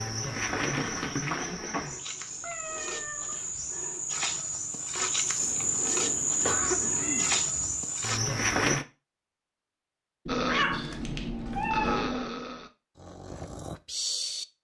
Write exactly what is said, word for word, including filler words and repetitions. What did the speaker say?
(no speech)